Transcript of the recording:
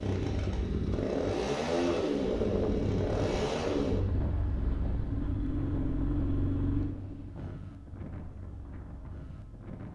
(no speech)